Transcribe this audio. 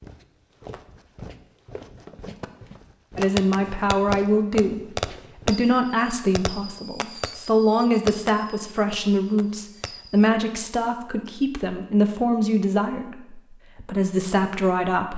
What is in my power I will do. I do not ask the impossible. So long as the sap was fresh in the roots, the magic stuff could keep them in the forms you desired. But as the sap dried up,